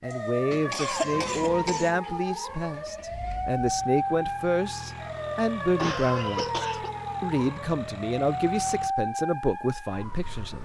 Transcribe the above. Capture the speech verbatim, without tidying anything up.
and waves of snake o'er the damp leaves passed, and the snake went first, and Birdie Brown last. Read, come to me, and I'll give you sixpence and a book with fine pictures in it.